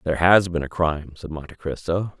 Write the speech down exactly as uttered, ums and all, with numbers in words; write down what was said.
"There has been a crime," said Monte Cristo.